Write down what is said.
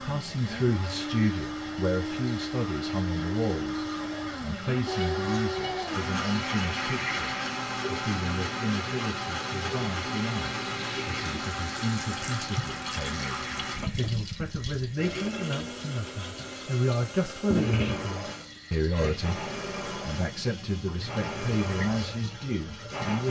Passing through his studio, where a few studies hung on the walls, and facing the easels with an unfinished picture, a feeling of inability to advance in art, a sense of his incapacity came over him. Signal threat of resignation amounts to nothing, and we are just where we want to be. Superiority, and accepted the respect paid him as his due, and